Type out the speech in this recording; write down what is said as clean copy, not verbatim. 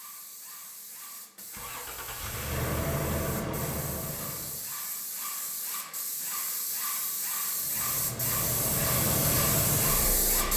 (no speech)